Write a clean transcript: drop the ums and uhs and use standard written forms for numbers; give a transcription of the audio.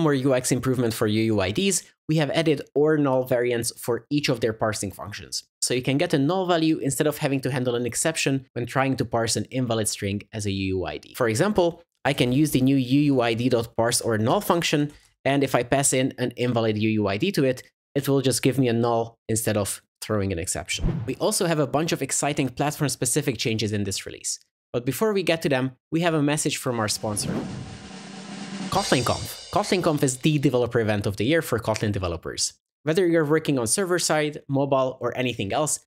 more UX improvement for UUIDs, we have added OR null variants for each of their parsing functions. So you can get a null value instead of having to handle an exception when trying to parse an invalid string as a UUID. For example, I can use the new UUID.parseOrNull function, and if I pass in an invalid UUID to it, it will just give me a null instead of throwing an exception. We also have a bunch of exciting platform-specific changes in this release. But before we get to them, we have a message from our sponsor. KotlinConf. KotlinConf is the developer event of the year for Kotlin developers. Whether you're working on server-side, mobile, or anything else,